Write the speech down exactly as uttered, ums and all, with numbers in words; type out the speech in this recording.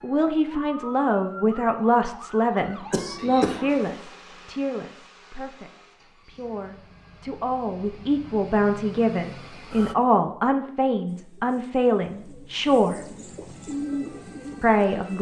Will he find love without lust's leaven? Love fearless, tearless, perfect, pure, to all with equal bounty given, in all unfeigned, unfailing, sure. Pray of